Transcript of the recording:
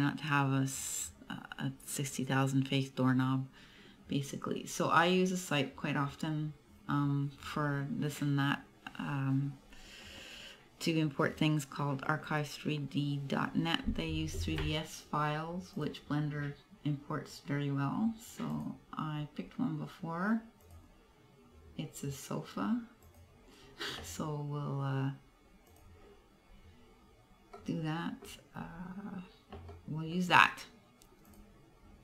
not have a 60,000 faith doorknob, basically. So I use a site quite often for this and that, to import things called archives3d.net. They use 3ds files, which Blender imports very well. So I picked one before. It's a sofa. So we'll do that. We'll use that.